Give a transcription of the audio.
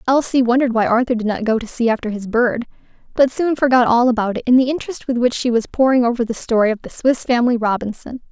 Elsie wondered why Arthur did not go to see after his bird, but soon forgot all about it in the interest with which she was poring over the story of the Swiss Family Robinson.